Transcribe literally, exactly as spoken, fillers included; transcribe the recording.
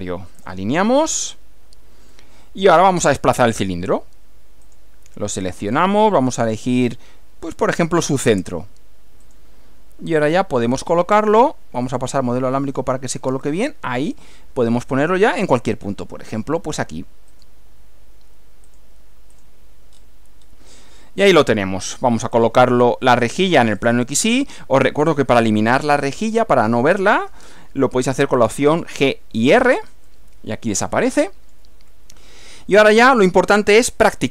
Alineamos. Y ahora vamos a desplazar el cilindro. Lo seleccionamos, vamos a elegir, pues por ejemplo, su centro. Y ahora ya podemos colocarlo. Vamos a pasar modelo alámbrico para que se coloque bien. Ahí podemos ponerlo ya en cualquier punto. Por ejemplo, pues aquí. Y ahí lo tenemos. Vamos a colocarlo, la rejilla, en el plano X Y. Os recuerdo que para eliminar la rejilla, para no verla, lo podéis hacer con la opción G y R. Y aquí desaparece. Y ahora ya lo importante es practicar.